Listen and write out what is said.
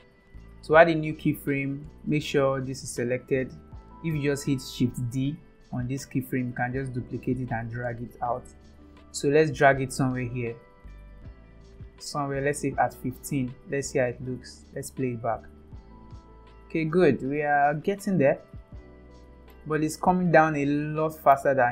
To add a new keyframe, make sure this is selected. If you just hit Shift D on this keyframe, you can just duplicate it and drag it out. So let's drag it somewhere here. Somewhere, let's say at 15. Let's see how it looks. Let's play it back. Okay, good. We are getting there, but it's coming down a lot faster than